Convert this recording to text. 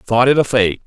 thought it a fake.